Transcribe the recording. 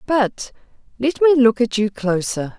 But let me look at you closer.